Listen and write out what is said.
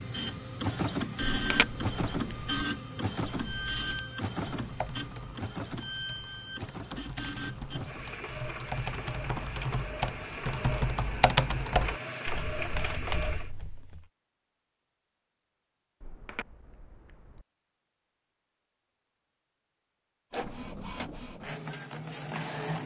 (no speech)